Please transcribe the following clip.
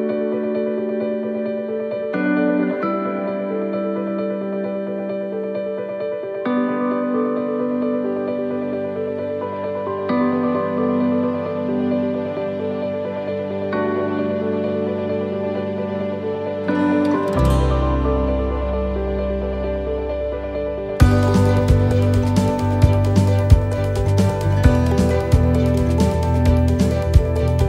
(no speech)